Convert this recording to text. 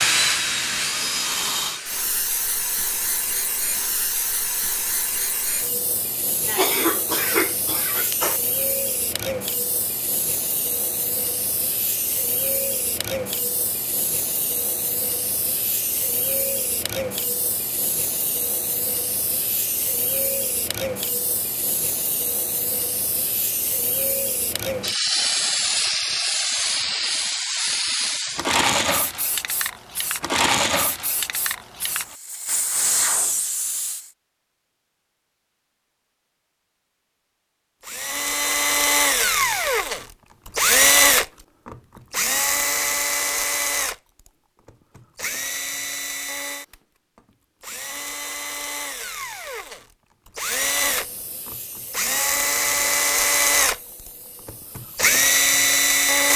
(no speech)